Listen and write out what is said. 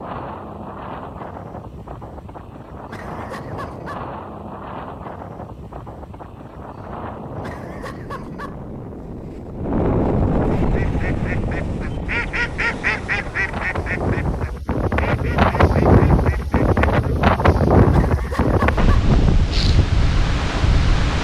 (no speech)